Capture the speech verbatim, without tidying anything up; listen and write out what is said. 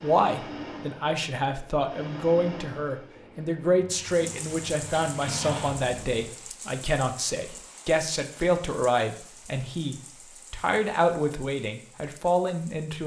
Why? Then I should have thought of going to her in the great strait in which I found myself on that day. I cannot say. Guests had failed to arrive, and he, tired out with waiting, had fallen into